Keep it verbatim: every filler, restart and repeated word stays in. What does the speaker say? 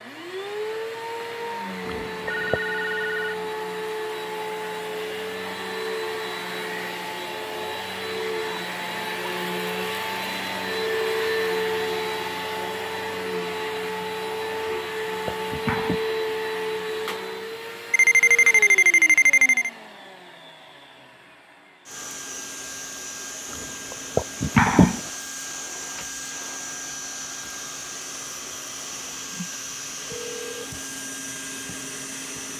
(no speech)